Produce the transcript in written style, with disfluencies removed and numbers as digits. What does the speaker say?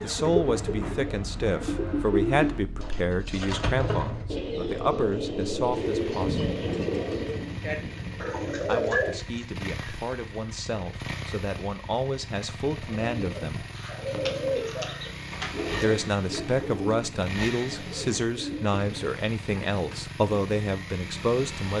The sole was to be thick and stiff, for we had to be prepared to use crampons, but the uppers as soft as possible. I want the ski to be a part of oneself, so that one always has full command of them. There is not a speck of rust on needles, scissors, knives, or anything else, although they have been exposed to much